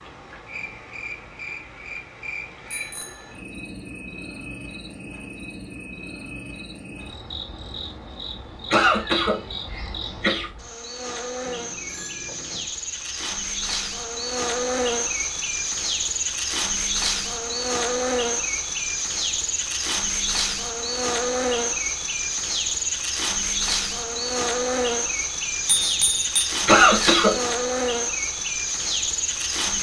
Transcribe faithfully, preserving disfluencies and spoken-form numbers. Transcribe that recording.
(no speech)